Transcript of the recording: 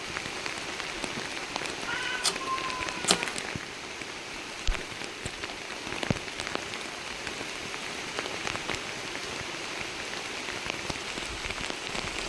(no speech)